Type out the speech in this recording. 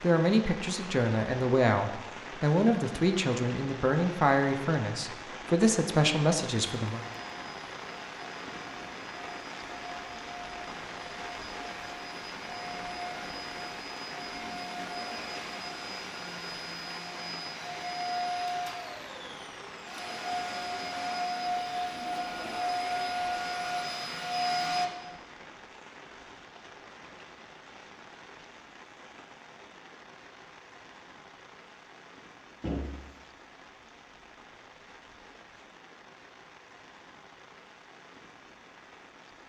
There are many pictures of Jonah and the whale, and one of the 3 children in the burning fiery furnace, for this had special messages for the world.